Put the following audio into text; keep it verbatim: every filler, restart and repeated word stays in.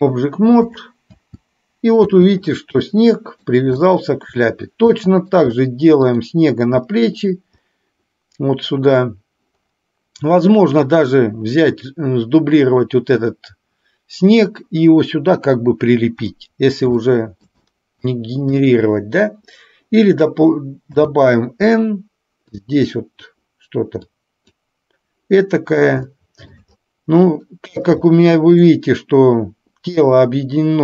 Object Mode. И вот увидите, что снег привязался к шляпе. Точно так же делаем снега на плечи. Вот сюда. Возможно даже взять, сдублировать вот этот снег и его сюда как бы прилепить. Если уже не генерировать, да. Или добавим N. Здесь вот что-то этакое. Ну, так как у меня вы видите, что тело объединено